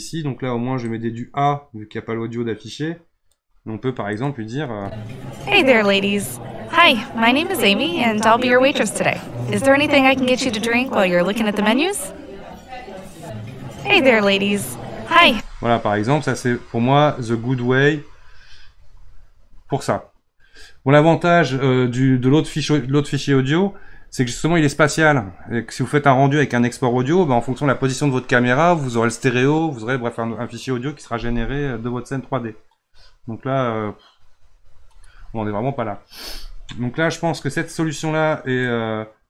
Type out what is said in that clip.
ici. Donc là, au moins, je mets des du A, vu qu'il n'y a pas l'audio d'affiché. On peut, par exemple, lui dire... Hey there, ladies. Hi, my name is Amy, and I'll be your waitress today. Is there anything I can get you to drink while you're looking at the menus? Hey there, ladies. Hi. Voilà, par exemple, ça c'est pour moi the good way pour ça. Bon, l'avantage de l'autre fichier audio, c'est que justement il est spatial. Et que si vous faites un rendu avec un export audio, ben, en fonction de la position de votre caméra, vous aurez le stéréo, vous aurez bref un fichier audio qui sera généré de votre scène 3D. Donc là, on n'est vraiment pas là. Donc là, je pense que cette solution-là est